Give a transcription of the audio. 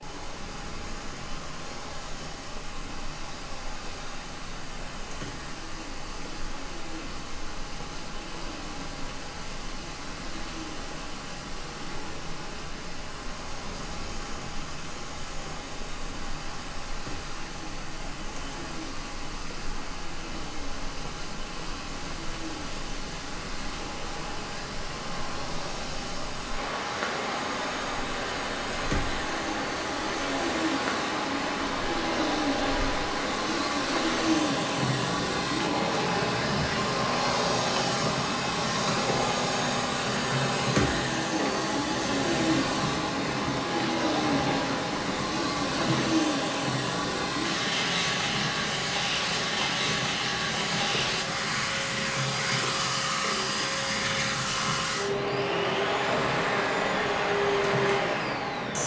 (no speech)